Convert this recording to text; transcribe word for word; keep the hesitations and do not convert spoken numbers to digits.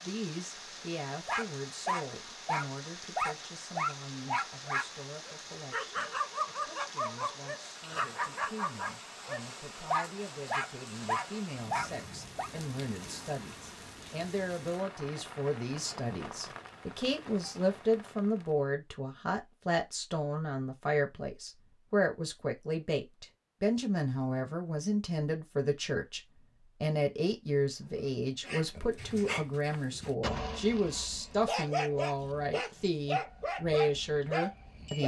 These he afterwards sold in order to purchase some volumes of historical collections. The question was once started between them on the propriety of educating the female sex in learned studies, and their abilities for these studies. The cake was lifted from the board to a hot, flat stone on the fireplace, where it was quickly baked. Benjamin, however, was intended for the church, and at eight years of age was put to a grammar school. "She was stuffing you all right, Thee," Ray assured her.